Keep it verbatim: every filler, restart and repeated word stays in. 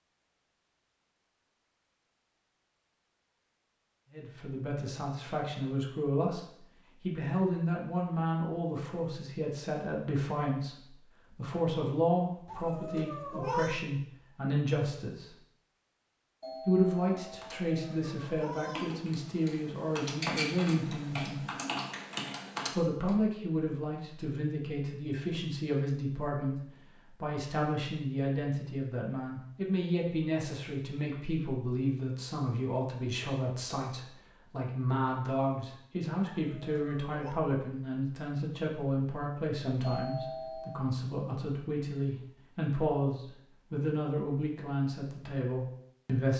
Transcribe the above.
Yet for the better satisfaction of his cruel loss, he beheld in that one man all the forces he had set at defiance, the force of law, property, oppression, and injustice. He would have liked to trace this affair back to its mysterious origins with their information. For the public, he would have liked to vindicate the efficiency of his department by establishing the identity of that man. It may yet be necessary to make people believe that some of you ought to be shot at sight, like mad dogs. He's housekeeper to a retired publican, and attends a chapel in Park Place sometimes, the constable uttered weightily, and paused, with another oblique glance at the table. Invest